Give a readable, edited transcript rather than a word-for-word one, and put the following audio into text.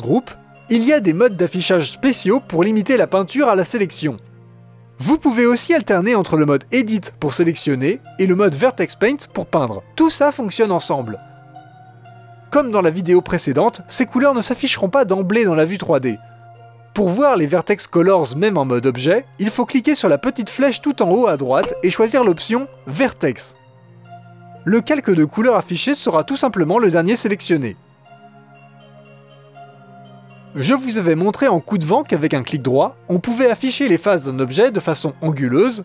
groupe, il y a des modes d'affichage spéciaux pour limiter la peinture à la sélection. Vous pouvez aussi alterner entre le mode Edit pour sélectionner et le mode Vertex Paint pour peindre. Tout ça fonctionne ensemble. Comme dans la vidéo précédente, ces couleurs ne s'afficheront pas d'emblée dans la vue 3D. Pour voir les Vertex Colors même en mode objet, il faut cliquer sur la petite flèche tout en haut à droite et choisir l'option Vertex. Le calque de couleur affiché sera tout simplement le dernier sélectionné. Je vous avais montré en coup de vent qu'avec un clic droit, on pouvait afficher les faces d'un objet de façon anguleuse,